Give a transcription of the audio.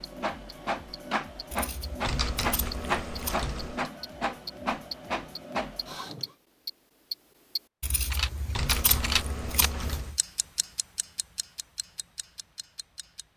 (no speech)